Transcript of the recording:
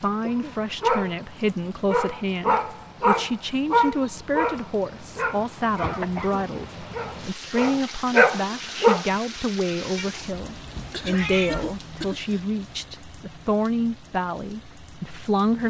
fine fresh turnip hidden close at hand, which she changed into a spirited horse, all saddled and bridled, and springing upon its back she galloped away over hill and dale till she reached the thorny valley, and flung